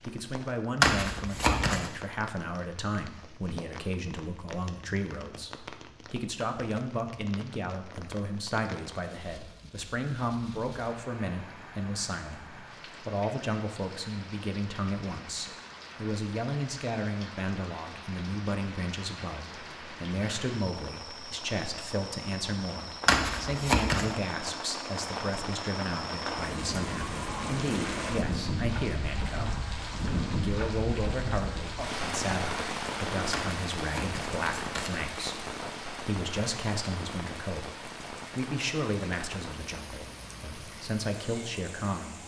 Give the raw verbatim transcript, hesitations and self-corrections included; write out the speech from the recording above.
He could swing by one man from a top ranch for half an hour at a time, when he had occasion to look along the tree roads. He could stop a young buck in mid-gallop and throw him sideways by the head. The spring hum broke out for a minute and was silent, but all the jungle folk seemed to be giving tongue at once. There was a yelling and scattering of bandalog in the new budding branches above, and there stood Mowgli, his chest filled to answer more, sinking in little gasps as the breath was driven out of it by his unhappy. Indeed, yes, I hear, man cub. Bagheera rolled over hurriedly and sat up, the dust on his ragged black flanks. He was just casting his winter coat. We be surely the masters of the jungle. Since I killed Shere Khan,